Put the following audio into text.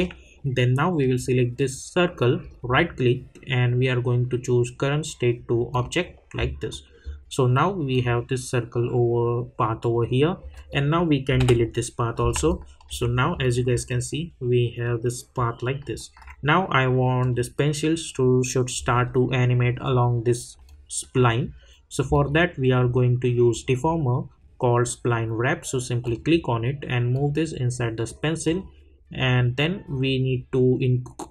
Then now we will select this circle, right click, and we are going to choose current state to object like this. So now we have this circle path over here, and now we can delete this path also. So now as you guys can see, we have this path like this. Now I want this pencils should start to animate along this spline. So for that we are going to use deformer called spline wrap. So simply click on it and move this inside this pencil, and then we need to